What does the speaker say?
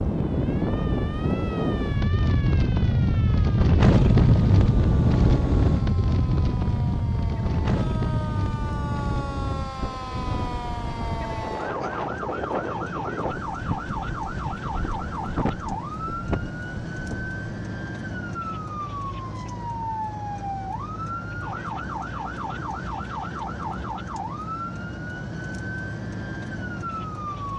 (no speech)